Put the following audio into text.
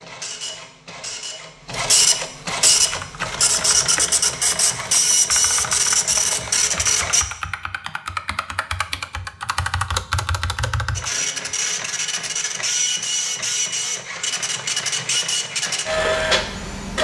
(no speech)